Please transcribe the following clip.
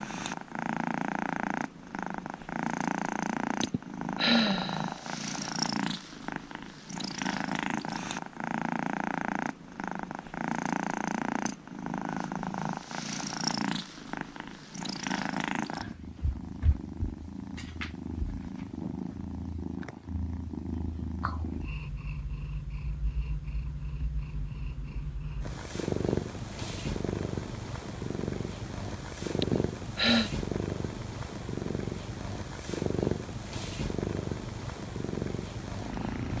(no speech)